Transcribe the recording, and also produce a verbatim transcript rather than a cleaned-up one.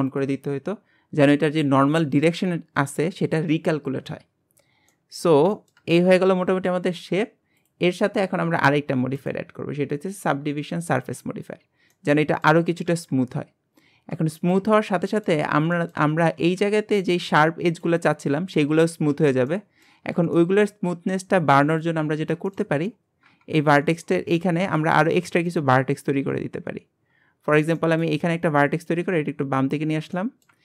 On করে দিতে হতো যেন এটার যে নর্মাল ডিরেকশন আছে সেটা রিক্যালকুলেট হয়। সো এই হয়ে গেল মোটামুটি আমাদের শেপ। এর সাথে এখন আমরা আরেকটা মডিফায়ার অ্যাড করবো, সেটা হচ্ছে সাবডিভিশন সারফেস মডিফায়ার, যেন এটা আরও কিছুটা স্মুথ হয়। এখন স্মুথ হওয়ার সাথে সাথে আমরা আমরা এই জায়গাতে যেই শার্প এজগুলো চাচ্ছিলাম সেগুলোও স্মুথ হয়ে যাবে। এখন ওইগুলোর স্মুথনেসটা বাড়ানোর জন্য আমরা যেটা করতে পারি, এই ভার্টেক্সটার এইখানে আমরা আরও এক্সট্রা কিছু ভার্টেক্স তৈরি করে দিতে পারি। ফর এক্সাম্পল আমি এখানে একটা ভার্টেক্স তৈরি করে এটা একটু বাম থেকে নিয়ে আসলাম,